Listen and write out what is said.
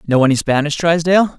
Know any Spanish, Trisdale?